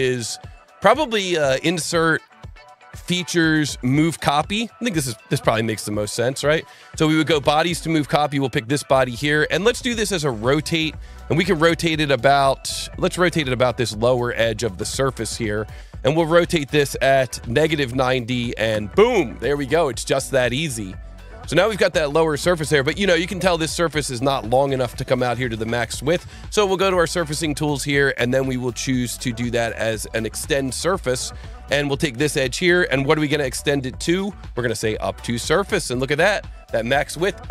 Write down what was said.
is probably insert features, move copy. I think this probably makes the most sense, right? So we would go bodies to move copy. We'll pick this body here, and let's do this as a rotate, and we can rotate it about, let's rotate it about this lower edge of the surface here, and we'll rotate this at -90, and boom, there we go. It's just that easy. So now we've got that lower surface there, but you know, you can tell this surface is not long enough to come out here to the max width. So we'll go to our surfacing tools here, and then we will choose to do that as an extend surface. And we'll take this edge here, and what are we gonna extend it to? We're gonna say up to surface, and look at that max width.